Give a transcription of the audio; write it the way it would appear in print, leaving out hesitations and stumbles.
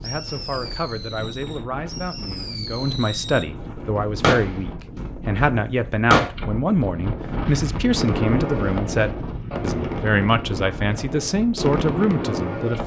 I had so far recovered that I was able to rise about noon and go into my study, though I was very weak, and had not yet been out, when one morning Mrs. Pearson came into the room and said, "It's not very much as I fancied the same sort of rheumatism that affects